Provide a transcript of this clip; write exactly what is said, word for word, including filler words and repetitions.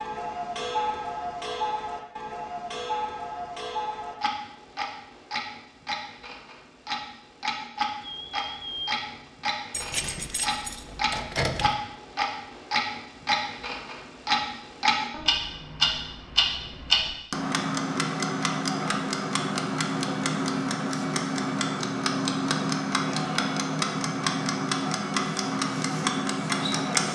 (no speech)